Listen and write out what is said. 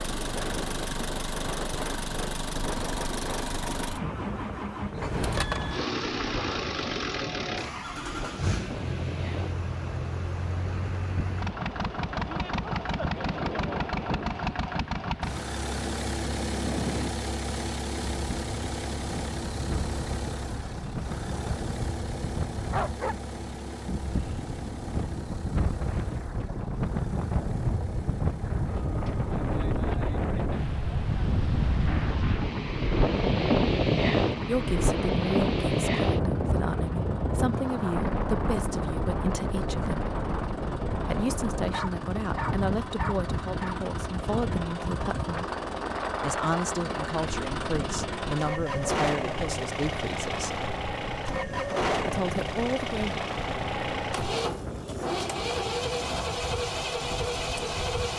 Your gifts have been real gifts, Calendar, said Arnim. Something of you, the best of you, went into each of them. At Euston Station they got out, and I left a boy to hold my horse and followed them onto the platform. As honesty and culture increase, the number of inspired epistles decreases. I told her all the way